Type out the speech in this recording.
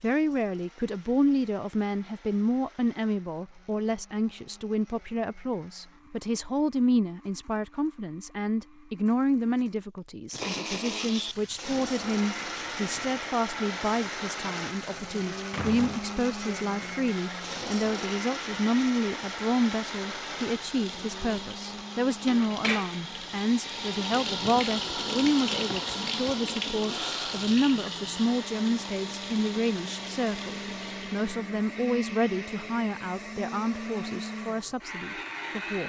Very rarely could a born leader of men have been more unamiable or less anxious to win popular applause, but his whole demeanour inspired confidence and, ignoring the many difficulties and oppositions which thwarted him, he steadfastly bided his time and opportunity. William exposed his life freely, and though the result was nominally a drawn battle, he achieved his purpose. There was general alarm, and, with the help of Waldeck, William was able to secure the support of a number of the small German states in the Rhenish circle, most of them always ready to hire out their armed forces for a subsidy of war.